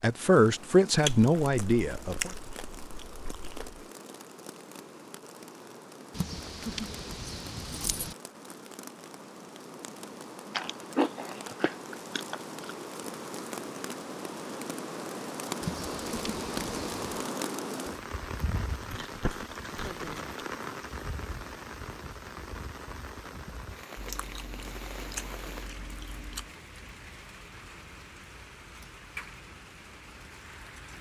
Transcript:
At first, Fritz had no idea of what.